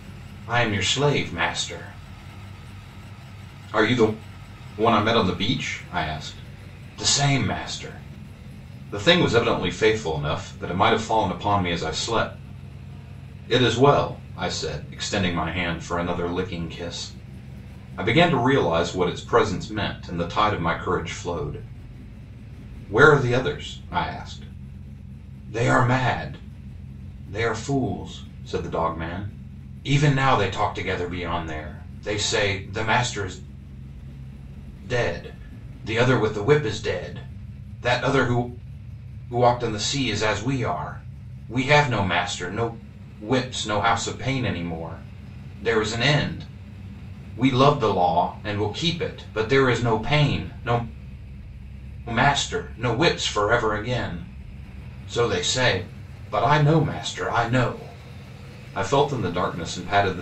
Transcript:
I am your slave, master. Are you the one I met on the beach? I asked. The same, master. The thing was evidently faithful enough that it might have fallen upon me as I slept. It is well, I said, extending my hand for another licking kiss. I began to realize what its presence meant, and the tide of my courage flowed. Where are the others? I asked. They are mad. They are fools, said the dog man. Even now they talk together beyond there. They say, the master is dead. The other with the whip is dead. That other who walked on the sea is as we are. We have no master, no whips, no house of pain anymore. There is an end. We love the law and will keep it, but there is no pain, no master, no whips forever again. So they say, but I know, master, I know. I felt in the darkness and patted the